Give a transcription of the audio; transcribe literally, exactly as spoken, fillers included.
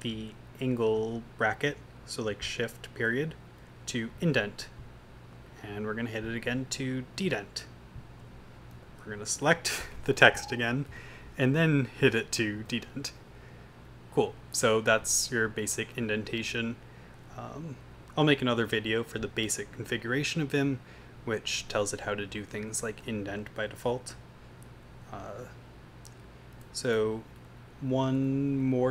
the angle bracket, so like shift period, to indent. And we're going to hit it again to dedent. We're going to select the text again and then hit it to dedent. Cool. So that's your basic indentation. Um, I'll make another video for the basic configuration of Vim, which tells it how to do things like indent by default. Uh, so one more